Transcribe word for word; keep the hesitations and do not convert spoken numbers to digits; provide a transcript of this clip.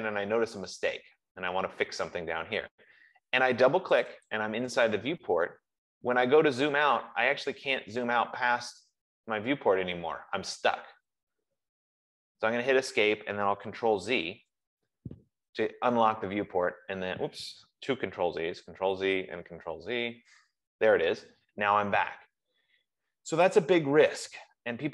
and I notice a mistake and I want to fix something down here. And I double click and I'm inside the viewport. When I go to zoom out, I actually can't zoom out past my viewport anymore. I'm stuck. So I'm going to hit escape and then I'll control Z to unlock the viewport, and then, oops, two control Z's, control Z and control Z. There it is. Now I'm back. So that's a big risk. And people